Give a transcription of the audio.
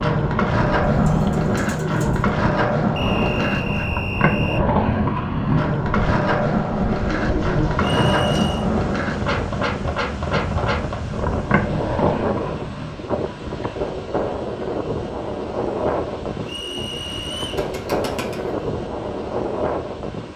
(no speech)